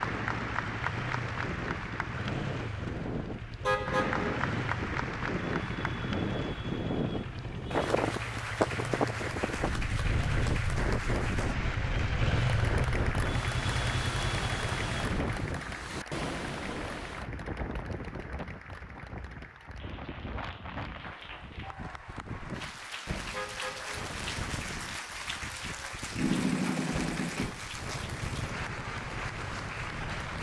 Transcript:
(no speech)